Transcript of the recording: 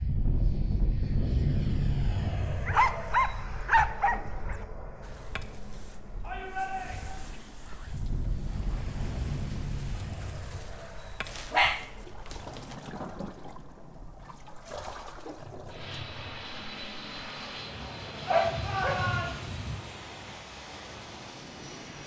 (no speech)